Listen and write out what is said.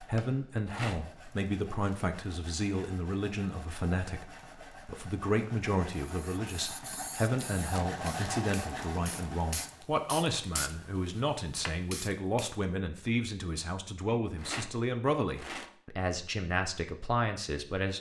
Heaven and hell may be the prime factors of zeal in the religion of a fanatic, but for the great majority of the religious, heaven and hell are incidental to right and wrong. What honest man, who is not insane, would take lost women and thieves into his house to dwell with him sisterly and brotherly? As gymnastic appliances, but as